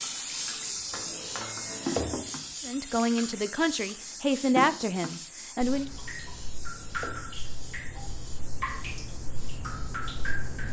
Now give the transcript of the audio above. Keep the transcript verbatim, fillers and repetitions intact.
and, going into the country, hastened after him, and when